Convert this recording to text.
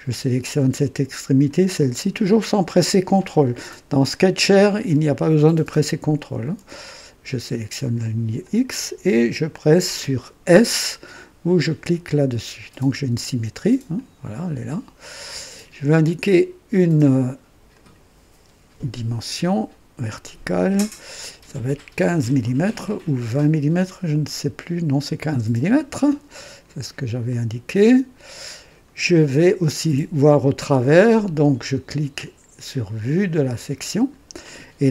Je sélectionne cette extrémité, celle-ci, toujours sans presser CTRL. Dans Sketcher, il n'y a pas besoin de presser CTRL. Je sélectionne la ligne X et je presse sur S où je clique là-dessus. Donc j'ai une symétrie, hein, voilà, elle est là. Je vais indiquer une dimension verticale, ça va être 15 mm ou 20 mm, je ne sais plus, non c'est 15 mm, c'est ce que j'avais indiqué. Je vais aussi voir au travers, donc je clique sur Vue de la section.